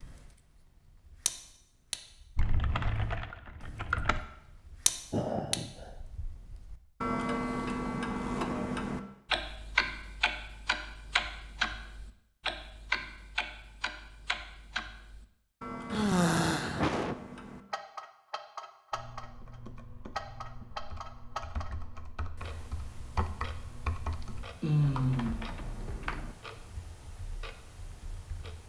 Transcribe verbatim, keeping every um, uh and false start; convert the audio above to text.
(no speech)